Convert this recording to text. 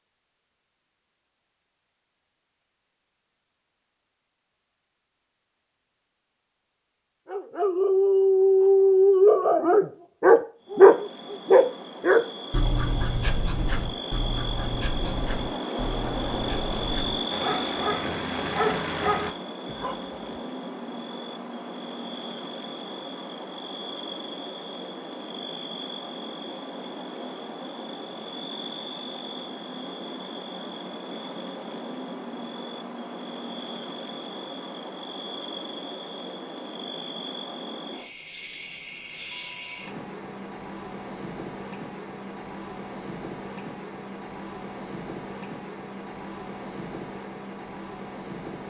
(no speech)